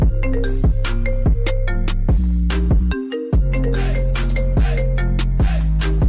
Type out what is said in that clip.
(no speech)